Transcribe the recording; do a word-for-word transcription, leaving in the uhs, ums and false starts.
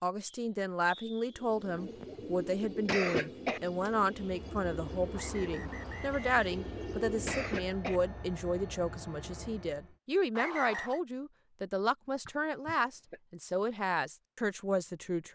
Augustine then laughingly told him what they had been doing, and went on to make fun of the whole proceeding, never doubting but that the sick man would enjoy the joke as much as he did. "You remember I told you that the luck must turn at last, and so it has." Church was the true